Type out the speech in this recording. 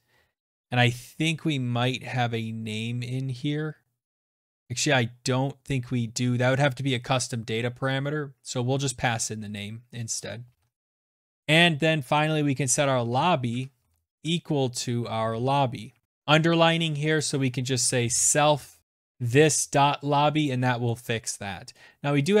And I think we might have a name in here. Actually, I don't think we do. That would have to be a custom data parameter. So we'll just pass in the name instead. And then finally, we can set our lobby equal to our lobby. Underlining here so we can just say self this.lobby, and that will fix that. Now we do